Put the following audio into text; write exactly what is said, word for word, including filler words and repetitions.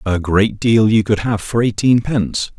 A great deal you could have for eighteen pence.